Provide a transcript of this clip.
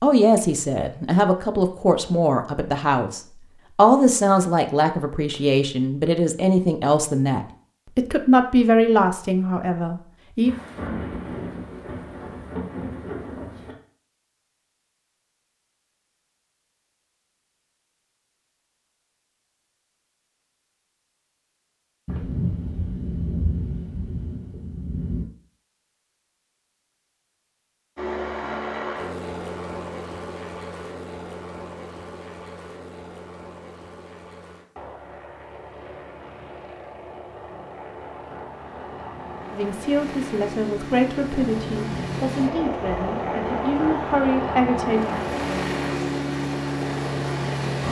"Oh yes," he said. "I have a couple of quarts more up at the house." All this sounds like lack of appreciation, but it is anything else than that. It could not be very lasting, however. Having sealed his letter with great rapidity, was indeed ready, and had even hurried Agathon